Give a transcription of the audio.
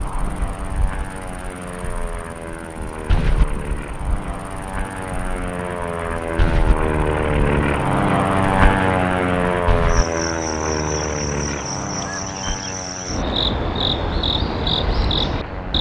(no speech)